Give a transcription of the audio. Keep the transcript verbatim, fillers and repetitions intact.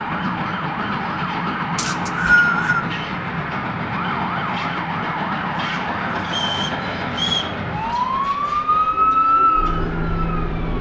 (no speech)